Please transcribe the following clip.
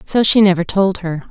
so she never told her.